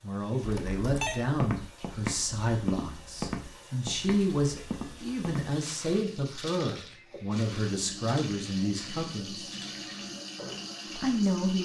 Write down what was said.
Moreover, they let down her side locks, and she was even as safe of her, one of her describers in these couplets. I know